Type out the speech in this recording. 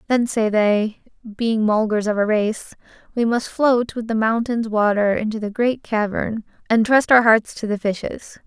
Then say they, being Mulgars of a race, we must float with the mountain's water into the great cavern, and trust our hearts to the fishes.